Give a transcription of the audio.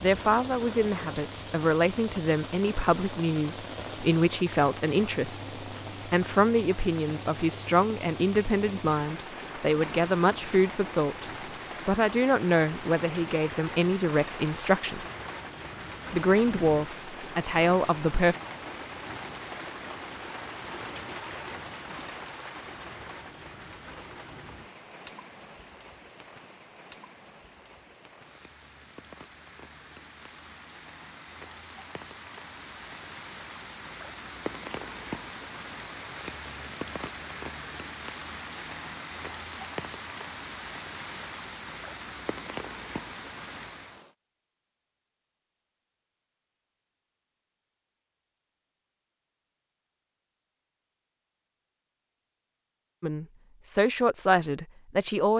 Their father was in the habit of relating to them any public news in which he felt an interest, and from the opinions of his strong and independent mind they would gather much food for thought, but I do not know whether he gave them any direct instruction. The Green Dwarf, A Tale of the Perfect. So short-sighted that she always